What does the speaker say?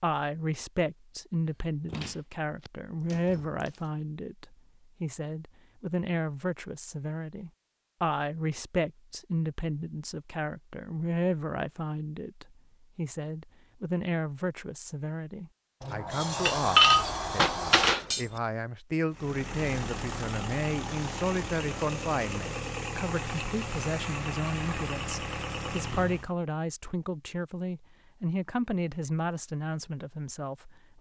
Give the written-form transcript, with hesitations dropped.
I respect independence of character wherever I find it, he said, with an air of virtuous severity. I respect independence of character wherever I find it, he said, with an air of virtuous severity. I come to ask, said I, if I am still to retain the prisoner May in solitary confinement. Covered complete possession of his own impudence. His party-colored eyes twinkled cheerfully, and he accompanied his modest announcement of himself